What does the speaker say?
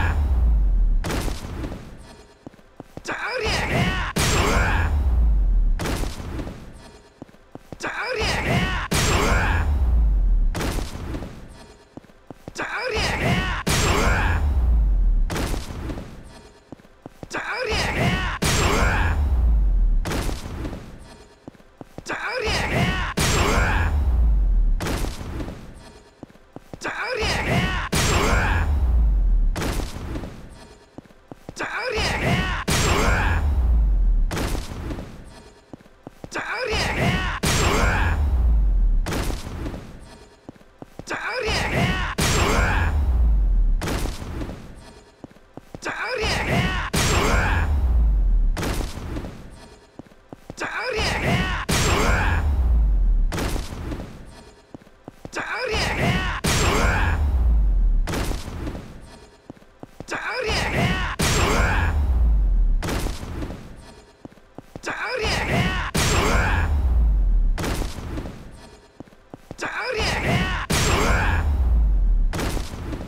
(no speech)